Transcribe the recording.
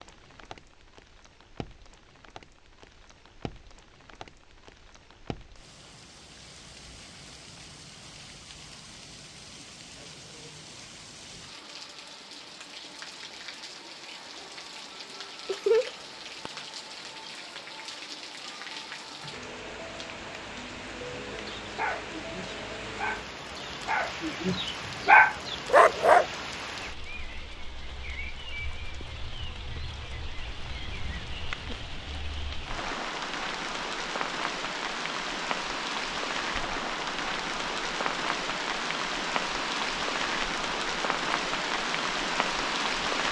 (no speech)